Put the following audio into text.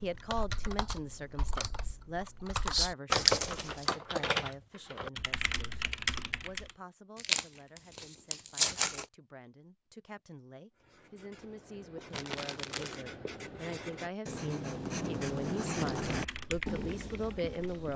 He had called to mention the circumstance, lest Mr. Driver should be taken by surprise by official investigation. Was it possible that the letter had been sent by mistake to Brandon, to Captain Lake? His intimacies with him were a little deserted, and I think I have seen him, even when he smiled, look the least little bit in the world